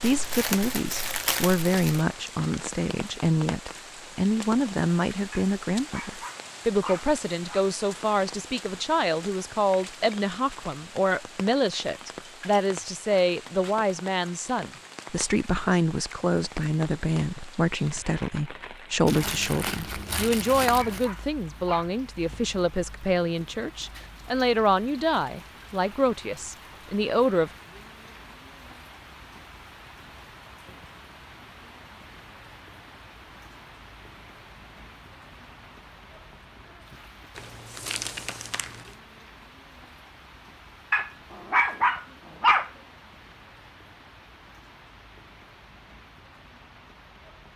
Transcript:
These good movies were very much on the stage, and yet any one of them might have been a grandmother. Biblical precedent goes so far as to speak of a child who was called Ebne Hakwam, or Meleshet, that is to say, the wise man's son. The street behind was closed by another band, marching steadily, shoulder to shoulder. You enjoy all the good things belonging to the official Episcopalian Church, and later on you die, like Grotius, in the odor of...